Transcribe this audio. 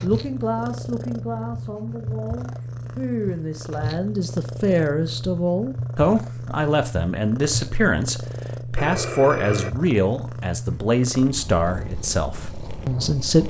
Looking glass on the wall, who in this land is the fairest of all? So I left them, and this appearance passed for as real as the blazing star itself. And said,